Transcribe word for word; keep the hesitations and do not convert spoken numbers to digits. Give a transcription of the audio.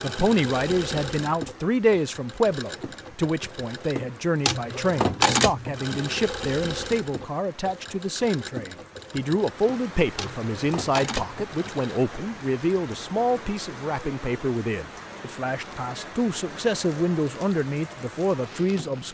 The Pony Riders had been out three days from Pueblo, to which point they had journeyed by train, stock having been shipped there in a stable car attached to the same train. He drew a folded paper from his inside pocket, which, when opened, revealed a small piece of wrapping paper within. It flashed past two successive windows underneath before the trees obscured